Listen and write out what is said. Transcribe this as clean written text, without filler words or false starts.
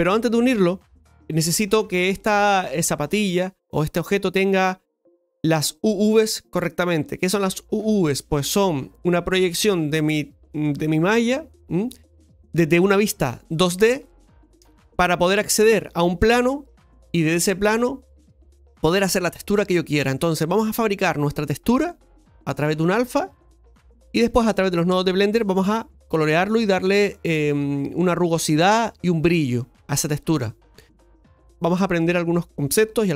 Pero antes de unirlo, necesito que esta zapatilla o este objeto tenga las UVs correctamente. ¿Qué son las UVs? Pues son una proyección de mi malla desde una vista 2D para poder acceder a un plano y de ese plano poder hacer la textura que yo quiera. Entonces vamos a fabricar nuestra textura a través de un alfa y después a través de los nodos de Blender vamos a colorearlo y darle una rugosidad y un brillo a esa textura. Vamos a aprender algunos conceptos y